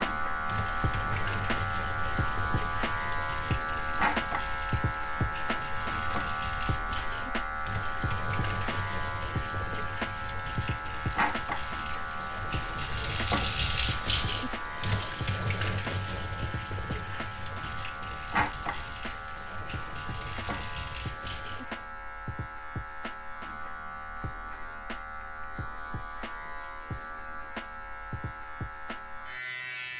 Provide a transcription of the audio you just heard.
(no speech)